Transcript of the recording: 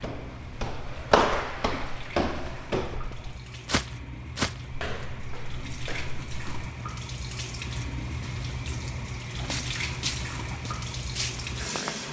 (no speech)